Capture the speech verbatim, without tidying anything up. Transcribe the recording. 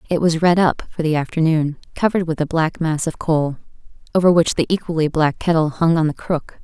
It was redd up for the afternoon, covered with a black mass of coal, over which the equally black kettle hung on the crook.